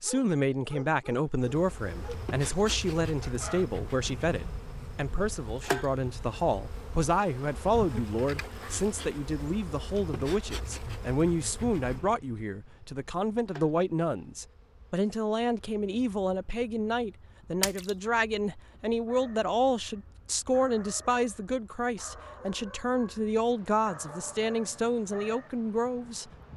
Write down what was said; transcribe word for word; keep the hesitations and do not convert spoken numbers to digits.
Soon the maiden came back and opened the door for him, and his horse she led into the stable, where she fed it. And Percival she brought into the hall. 'Twas I who had followed you, Lord, since that you did leave the hold of the witches, and when you swooned I brought you here, to the convent of the White Nuns. But into the land came an evil and a pagan knight, the Knight of the Dragon, and he willed that all should scorn and despise the good Christ, and should turn to the old gods of the standing stones and the oaken groves.